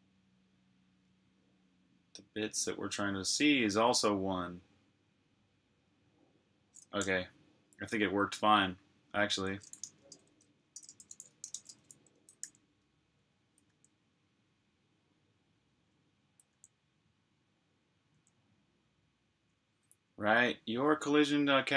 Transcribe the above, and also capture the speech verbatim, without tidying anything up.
The bits that we're trying to see is also one. Okay, I think it worked fine, actually. Right, your collision uh,